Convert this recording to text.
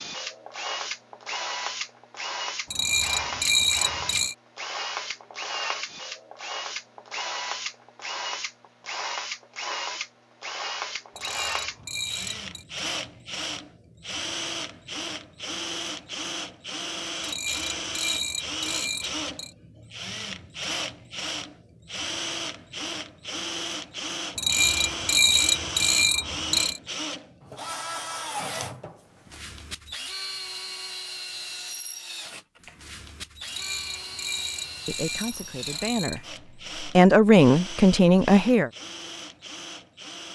A consecrated banner, and a ring containing a hair.